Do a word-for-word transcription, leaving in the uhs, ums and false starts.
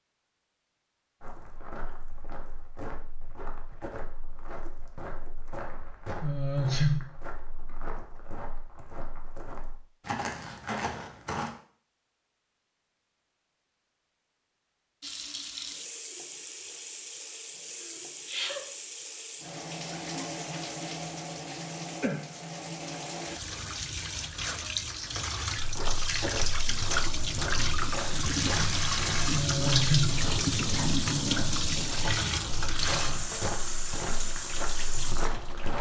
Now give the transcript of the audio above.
(no speech)